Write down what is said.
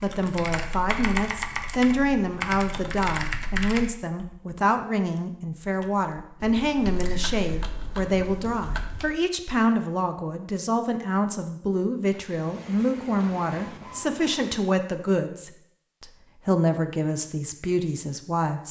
Let them boil 5 minutes, then drain them out of the dye and rinse them without wringing in fair water, and hang them in the shade, where they will dry. For each pound of logwood dissolve an ounce of blue vitriol in lukewarm water, sufficient to wet the goods. He'll never give us these beauties as wives.